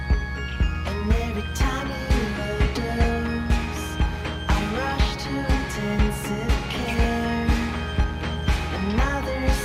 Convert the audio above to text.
(no speech)